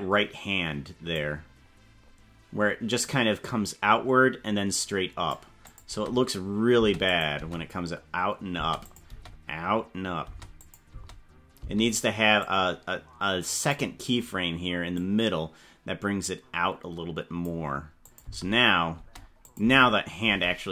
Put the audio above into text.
right hand there, where it just kind of comes outward and then straight up. So it looks really bad when it comes out and up. Out and up. It needs to have a second keyframe here in the middle that brings it out a little bit more. So now that hand actually